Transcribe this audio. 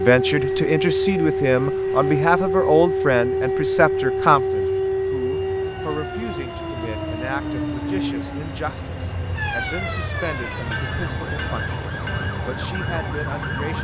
ventured to intercede with him on behalf of her old friend and preceptor Compton, who, for refusing to commit an act of flagitious injustice, had been suspended from his episcopal functions, but she had been ungracious